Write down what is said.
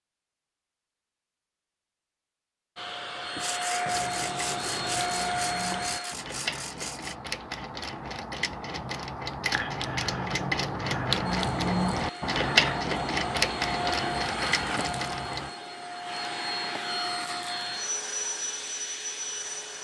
(no speech)